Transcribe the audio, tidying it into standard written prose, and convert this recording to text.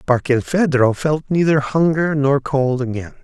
Barkilphedro felt neither hunger nor cold again.